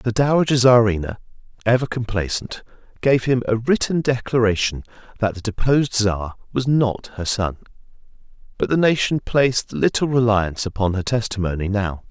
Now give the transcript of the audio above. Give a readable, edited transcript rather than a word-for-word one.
The Dowager Tsarina, ever complacent, gave him a written declaration that the deposed Tsar was not her son. But the nation placed little reliance upon her testimony now.